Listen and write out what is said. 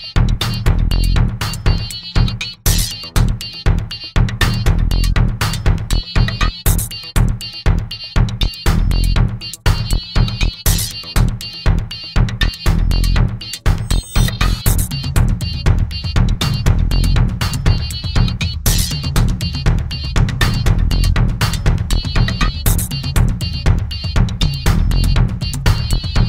(no speech)